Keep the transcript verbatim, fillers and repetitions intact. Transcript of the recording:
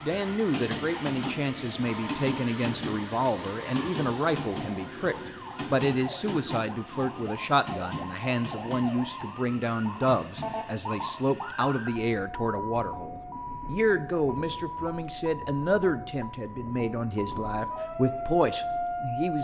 Dan knew that a great many chances may be taken against a revolver, and even a rifle can be tricked, but it is suicide to flirt with a shotgun in the hands of one used to bring down doves as they sloped out of the air toward a waterhole. A year ago, Mister Fleming said another attempt had been made on his life with poison. He was